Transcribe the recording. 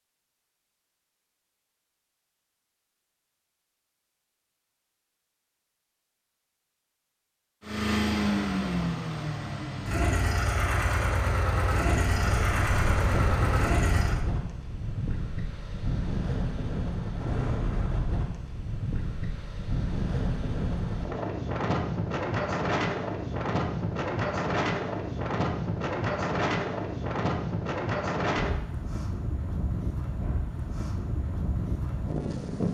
(no speech)